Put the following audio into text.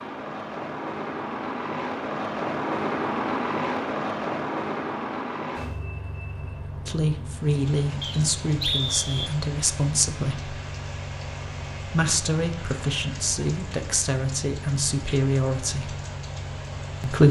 Freely, unscrupulously and irresponsibly. Mastery, proficiency, dexterity and superiority.